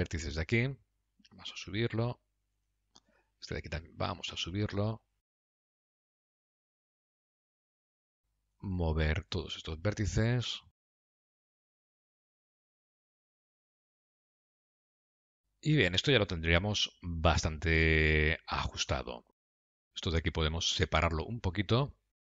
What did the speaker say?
vértices de aquí. Vamos a subirlo. Este de aquí también vamos a subirlo. Mover todos estos vértices. Y bien, esto ya lo tendríamos bastante ajustado. Esto de aquí podemos separarlo un poquito